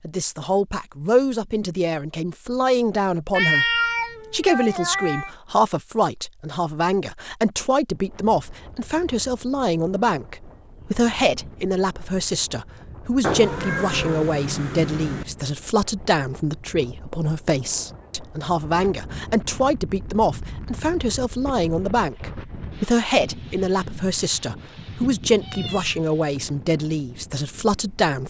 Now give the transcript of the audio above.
At this the whole pack rose up into the air and came flying down upon her. She gave a little scream, half of fright and half of anger, and tried to beat them off, and found herself lying on the bank, with her head in the lap of her sister, who was gently brushing away some dead leaves that had fluttered down from the tree upon her face. And half of anger, and tried to beat them off, and found herself lying on the bank, with her head in the lap of her sister, who was gently brushing away some dead leaves that had fluttered down